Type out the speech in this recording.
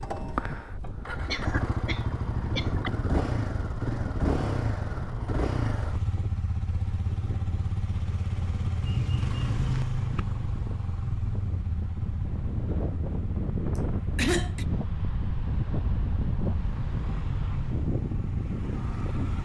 (no speech)